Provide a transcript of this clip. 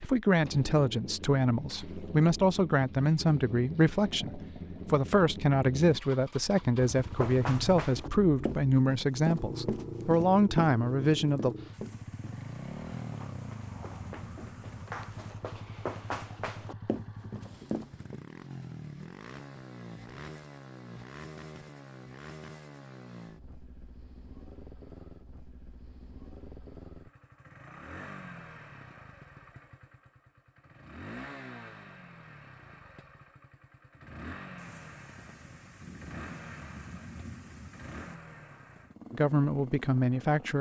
If we grant intelligence to animals, we must also grant them in some degree reflection, for the first cannot exist without the second, as F. Cuvier himself has proved by numerous examples. For a long time, a revision of the government will become manufacturer